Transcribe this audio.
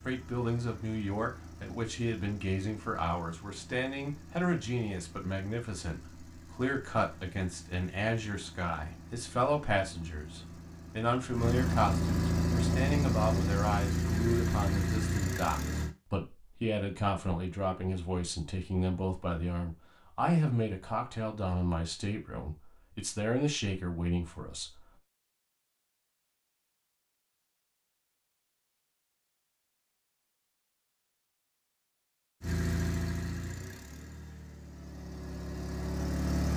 Great buildings of New York, at which he had been gazing for hours, were standing heterogeneous but magnificent, clear-cut against an azure sky. His fellow passengers, in unfamiliar costumes, were standing about with their eyes glued upon the distant dock. But, he added confidently, dropping his voice and taking them both by the arm, I have made a cocktail down in my stateroom. It's there in the shaker waiting for us.